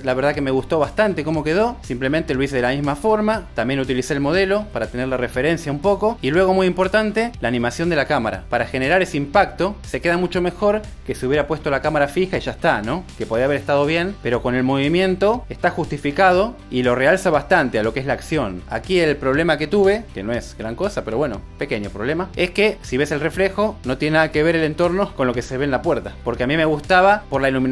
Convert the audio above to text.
La verdad que me gustó bastante cómo quedó. Simplemente lo hice de la misma forma. También utilicé el modelo para tener la referencia un poco. Y luego, muy importante, la animación de la cámara. Para generar ese impacto se queda mucho mejor que si hubiera puesto la cámara fija y ya está, ¿no? Que podría haber estado bien, pero con el movimiento está justificado y lo realza bastante a lo que es la acción. Aquí el problema que tuve, que no es gran cosa, pero bueno, pequeño problema, es que si ves el reflejo no tiene nada que ver el entorno con lo que se ve en la puerta, porque a mí me gustaba por la iluminación